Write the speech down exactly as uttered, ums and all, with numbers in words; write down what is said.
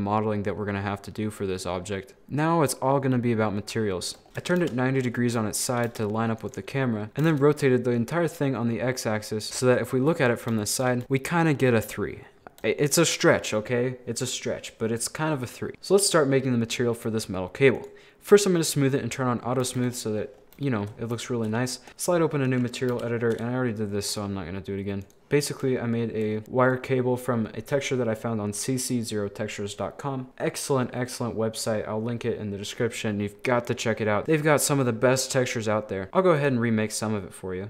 modeling that we're going to have to do for this object. Now it's all going to be about materials. I turned it ninety degrees on its side to line up with the camera, and then rotated the entire thing on the x-axis so that if we look at it from the side, we kind of get a three. It's a stretch, okay? It's a stretch, but it's kind of a three. So let's start making the material for this metal cable. First, I'm going to smooth it and turn on auto smooth so that, you know, it looks really nice. Slide open a new material editor, and I already did this, so I'm not going to do it again. Basically, I made a wire cable from a texture that I found on c c zero textures dot com. Excellent, excellent website. I'll link it in the description. You've got to check it out. They've got some of the best textures out there. I'll go ahead and remake some of it for you.